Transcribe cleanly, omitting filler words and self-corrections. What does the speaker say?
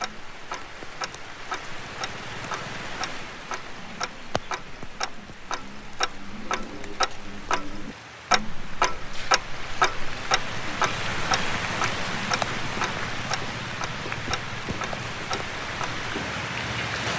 (no speech)